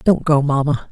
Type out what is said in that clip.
Don't go, Mama.